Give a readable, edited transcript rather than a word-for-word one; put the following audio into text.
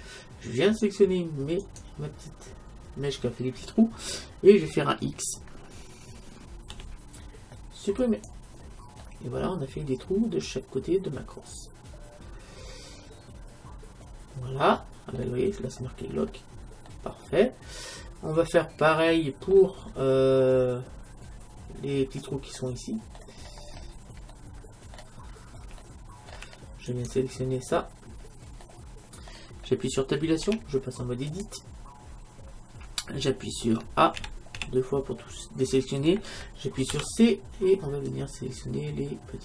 Je viens de sélectionner ma petite mèche qui a fait des petits trous. Et je vais faire un X. Supprimer. Et voilà, on a fait des trous de chaque côté de ma crosse. Voilà. Ah ben, vous voyez, là c'est marqué lock. Parfait. On va faire pareil pour les petits trous qui sont ici. Je viens de sélectionner ça. J'appuie sur tabulation, je passe en mode edit. J'appuie sur A 2 fois pour tout désélectionner. J'appuie sur C et on va venir sélectionner les petits